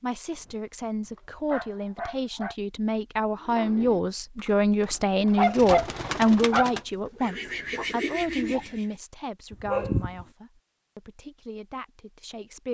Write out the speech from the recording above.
My sister extends a cordial invitation to you to make our home yours during your stay in New York, and will write you at once. I've already written Miss Tebbs regarding my offer, particularly adapted to Shakespeare.